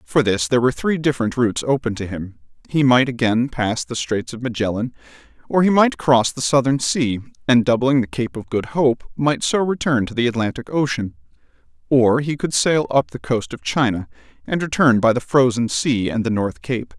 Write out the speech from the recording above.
For this, there were 3 different routes open to him. He might again pass the Straits of Magellan, or he might cross the Southern Sea, and doubling the Cape of Good Hope, might so return to the Atlantic Ocean. Or he could sail up the coast of China, and return by the Frozen Sea and the North Cape.